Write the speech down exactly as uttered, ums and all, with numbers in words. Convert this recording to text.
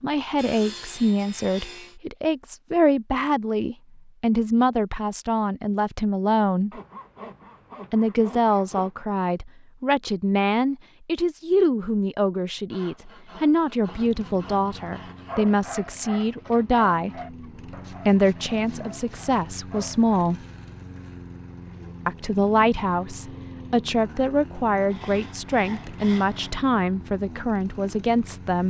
"My head aches," he answered. "It aches very badly." And his mother passed on and left him alone. And the gazelles all cried, "Wretched man! It is you whom the Ogre should eat, and not your beautiful daughter. They must succeed or die." And their chance of success was small. Back to the lighthouse, a trip that required great strength and much time, for the current was against them.